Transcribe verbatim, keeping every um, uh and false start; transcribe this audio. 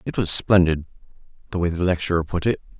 It was splendid, the way the lecturer put it.